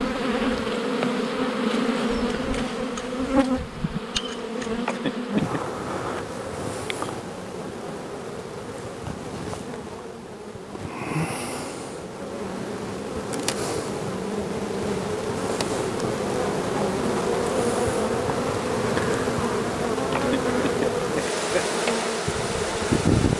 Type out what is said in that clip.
(no speech)